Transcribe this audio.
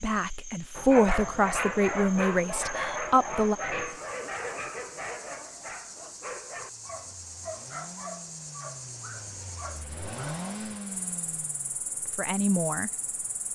Back and forth across the great room they raced, up the for any more.